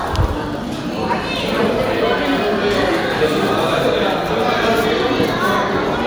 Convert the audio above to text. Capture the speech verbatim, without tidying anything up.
(no speech)